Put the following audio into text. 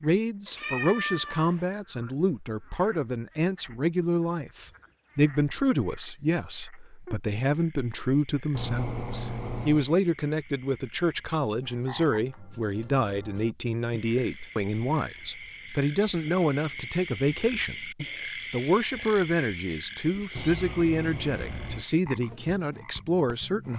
Raids, ferocious combats, and loot are part of an ant's regular life. They've been true to us, yes, but they haven't been true to themselves. He was later connected with a church college in Missouri, where he died in 1898, and wise, but he doesn't know enough to take a vacation. The worshipper of energy is too physically energetic to see that he cannot explore certain